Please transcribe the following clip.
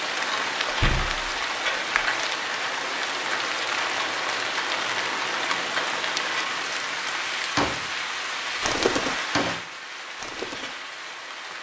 (no speech)